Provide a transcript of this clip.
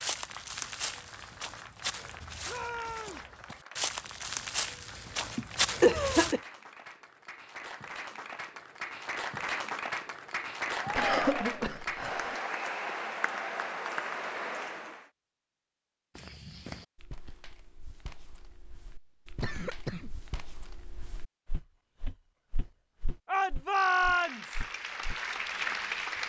Advance!